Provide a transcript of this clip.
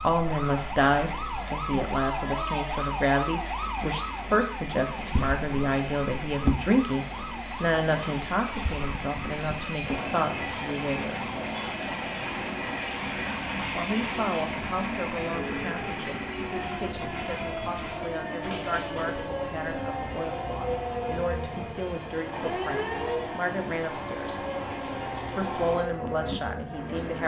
All men must die, said he at last with a strange sort of gravity, which first suggested to Margaret the idea that he had been drinking, not enough to intoxicate himself, but enough to make his thoughts bewildered. While he followed, the house served along the passage through the kitchen, stepping cautiously on every dark mark and pattern of the oilcloth, in order to conceal his dirty footprints. Margaret ran upstairs. Her swollen and bloodshot, and he seemed to have